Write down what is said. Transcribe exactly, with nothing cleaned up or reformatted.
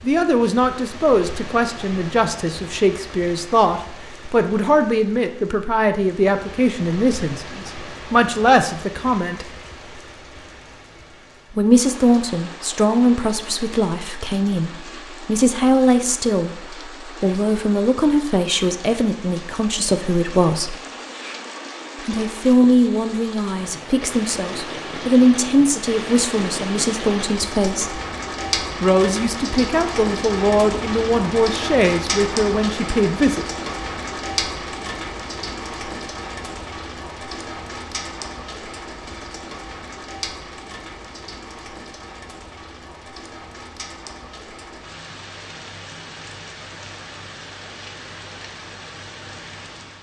The other was not disposed to question the justice of Shakespeare's thought, but would hardly admit the propriety of the application in this instance, much less of the comment. When Missus Thornton, strong and prosperous with life, came in, Missus Hale lay still, although from the look on her face she was evidently conscious of who it was, and her filmy, wandering eyes fixed themselves with an intensity of wistfulness on Missus Thornton's face. Rose used to pick out the little lord in the one-horse chaise with her when she paid visits.